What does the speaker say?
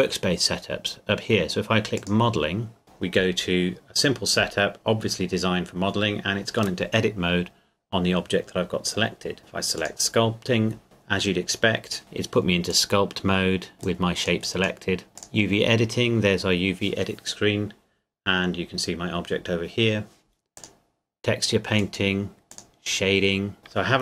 workspace setups up here. So if I click modeling, we go to a simple setup, obviously designed for modeling, and it's gone into edit mode on the object that I've got selected. If I select sculpting, as you'd expect, it's put me into sculpt mode with my shape selected. UV editing, there's our UV edit screen, and you can see my object over here. Texture painting, shading. So I haven't